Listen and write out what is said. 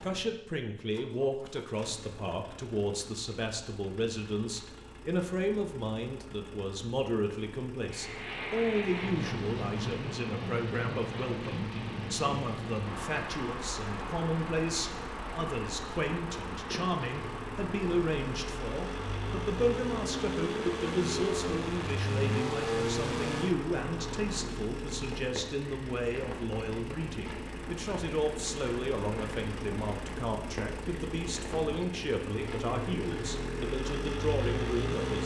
Cushat Brinkley walked across the park towards the Sebastopol residence in a frame of mind that was moderately complacent. All the usual items in a program of welcome, some of them fatuous and commonplace, others quaint and charming, had been arranged for, but the burgomaster hoped that the resourceful English lady might have something new and tasteful to suggest in the way of loyal greeting. It trotted off slowly along a faintly marked cart track, with the beast following cheerfully at our heels, and entered the drawing room of his